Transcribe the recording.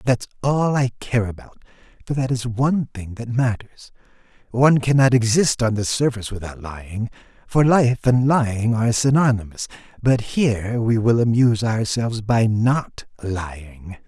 That's all I care about, for that is one thing that matters. One cannot exist on the surface without lying, for life and lying are synonymous, but here we will amuse ourselves by not lying.